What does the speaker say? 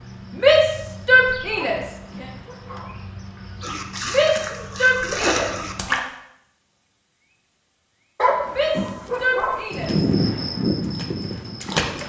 Mr. Penis! Mr. Penis! Mr. Penis!